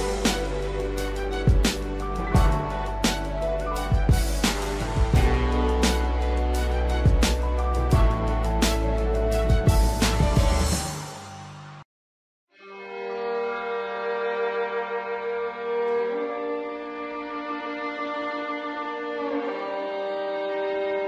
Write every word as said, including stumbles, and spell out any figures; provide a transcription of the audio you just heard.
(no speech)